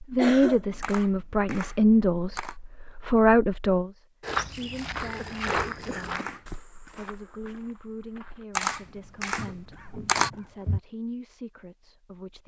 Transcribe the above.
They needed this gleam of brightness indoors, for out of doors, even to their uninstructed eyes, there was a gloomy brooding appearance of discontent, and said that he knew secrets of which